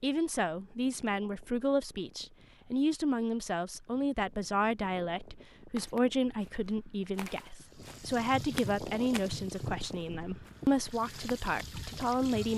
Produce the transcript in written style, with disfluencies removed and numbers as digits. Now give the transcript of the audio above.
Even so, these men were frugal of speech, and used among themselves only that bizarre dialect whose origin I couldn't even guess. So I had to give up any notions of questioning them. We must walk to the park to call on Lady